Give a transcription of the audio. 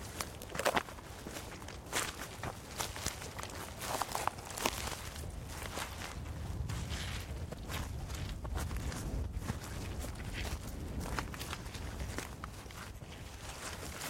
(no speech)